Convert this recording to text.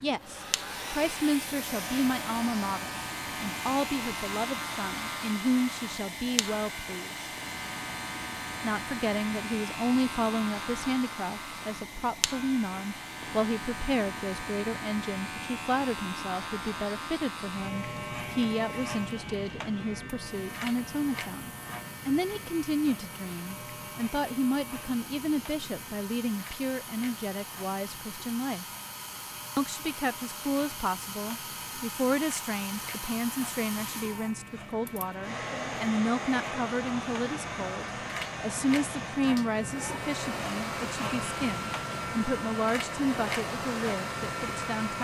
Yes, Christminster shall be my alma mater, and I'll be her beloved son, in whom she shall be well pleased. Not forgetting that he was only following up this handicraft as a prop to lean on, while he prepared those greater engines which he flattered himself would be better fitted for him, he yet was interested in his pursuit on its own account. And then he continued to dream, and thought he might become even a bishop by leading a pure, energetic, wise Christian life. Milk should be kept as cool as possible. Before it is strained, the pans and strainer should be rinsed with cold water, and the milk not covered until it is cold. As soon as the cream rises sufficiently, it should be skimmed, and put in a large tin bucket with a lid that fits down tight.